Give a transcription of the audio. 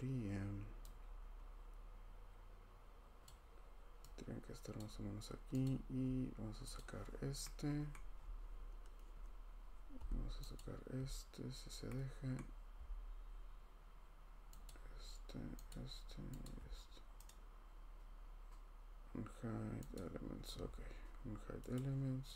PM. Tienen que estar más o menos aquí. Y vamos a sacar este. Vamos a sacar este, si se deja. Este. Un hide elements, ok. Un hide elements.